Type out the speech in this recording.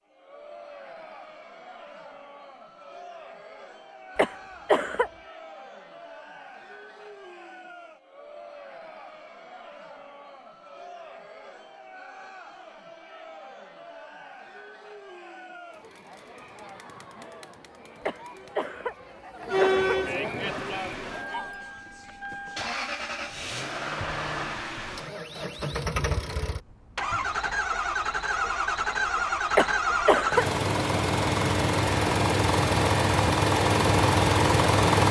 (no speech)